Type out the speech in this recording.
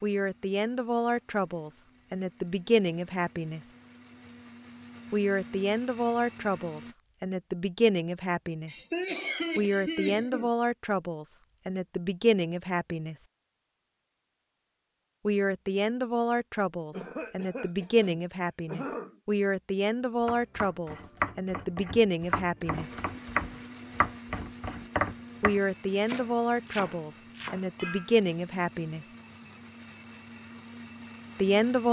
We are at the end of all our troubles, and at the beginning of happiness. We are at the end of all our troubles, and at the beginning of happiness. We are at the end of all our troubles, and at the beginning of happiness. We are at the end of all our troubles, and at the beginning of happiness. We are at the end of all our troubles, and at the beginning of happiness. We are at the end of all our troubles, and at the beginning of happiness. The end of all